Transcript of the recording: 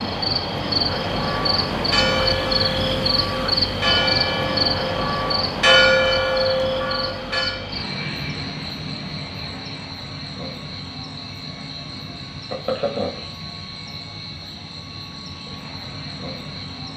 Cut.